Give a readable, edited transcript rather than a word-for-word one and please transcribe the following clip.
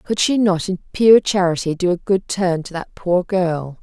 Could she not in pure charity do a good turn to that poor girl?